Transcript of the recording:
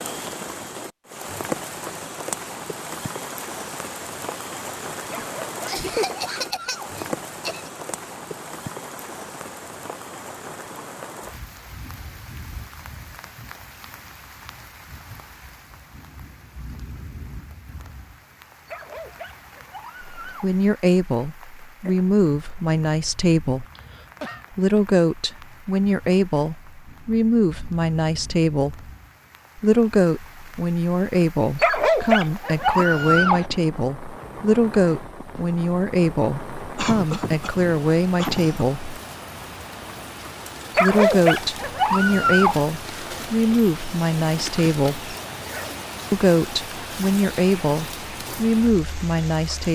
When you're able, remove my nice table. Little goat, when you're able, remove my nice table. Little goat, when you're able, come and clear away my table. Little goat, when you're able, come and clear away my table. Little goat, when you're able, remove my nice table. Little goat, when you're able, remove my nice table.